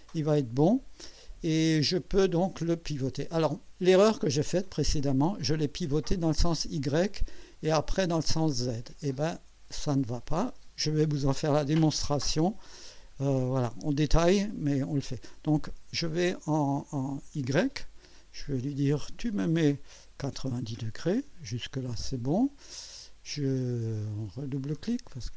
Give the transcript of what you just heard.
il va être bon et je peux donc le pivoter. Alors l'erreur que j'ai faite précédemment, je l'ai pivoté dans le sens Y et après dans le sens Z. Et bien ça ne va pas, je vais vous en faire la démonstration. Voilà, on détaille mais on le fait. Donc je vais en Y, je vais lui dire tu me mets 90 degrés, jusque là c'est bon. Je redouble-clique parce que